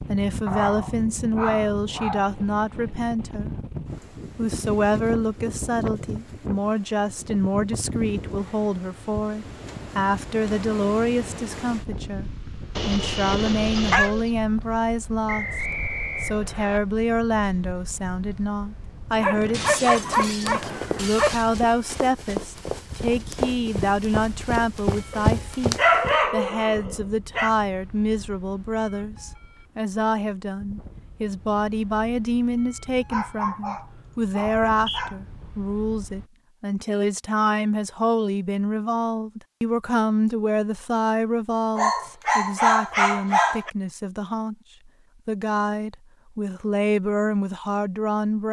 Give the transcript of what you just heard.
And if of elephants and whales she doth not repent her, whosoever looketh subtlety, more just and more discreet, will hold her for it. After the dolorous discomfiture, when Charlemagne the holy emprise lost, so terribly Orlando sounded not. I heard it said to me, Look how thou steppest, take heed thou do not trample with thy feet the heads of the tired, miserable brothers, as I have done. His body by a demon is taken from him, who thereafter rules it, until his time has wholly been revolved. He were come to where the thigh revolves, exactly on the thickness of the haunch. The guide, with labor and with hard-drawn breath,